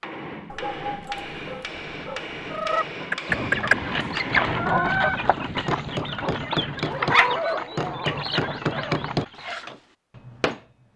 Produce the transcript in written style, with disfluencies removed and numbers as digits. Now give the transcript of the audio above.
(no speech)